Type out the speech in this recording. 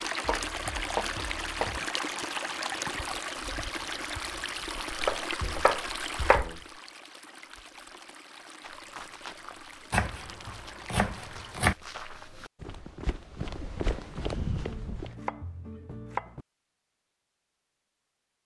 (no speech)